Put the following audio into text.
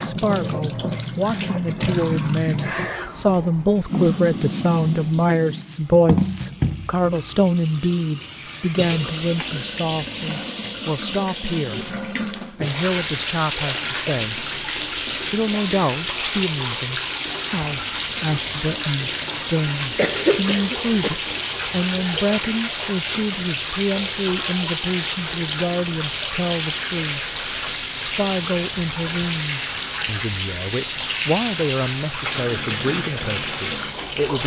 Spargo, watching the two old men, saw them both quiver at the sound of Myers' voice. Colonel Stone, indeed, began to whimper softly. "We'll stop here and hear what this chap has to say. It'll no doubt be amusing." "How?" asked Breton sternly. "Can you prove it?" And when Breton issued his peremptory invitation to his guardian to tell the truth, Spargo intervened. "In the air which, while they are unnecessary for breathing purposes, it would